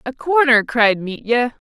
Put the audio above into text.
"A corner!" cried Mitya.